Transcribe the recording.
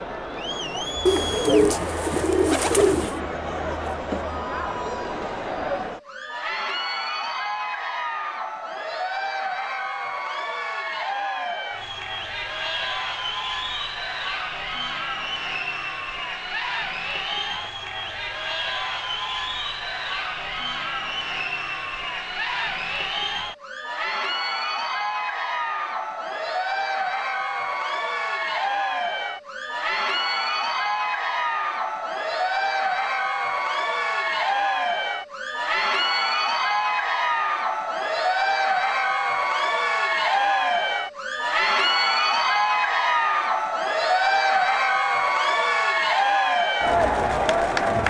(no speech)